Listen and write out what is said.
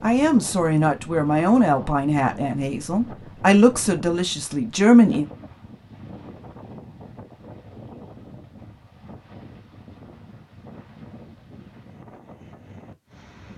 I am sorry not to wear my own alpine hat, Aunt Hazel. I look so deliciously Germany.